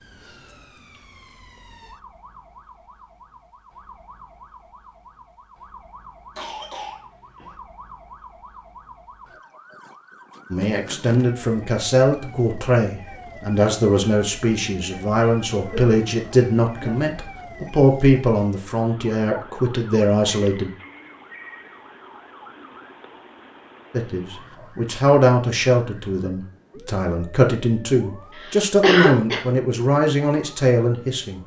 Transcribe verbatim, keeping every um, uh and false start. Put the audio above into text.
May extended from Cassel to Courtrai, and as there was no species of violence or pillage it did not commit, the poor people on the frontier quitted their isolated cities, which held out a shelter to them. Thailand cut it in two, just at the moment when it was rising on its tail and hissing.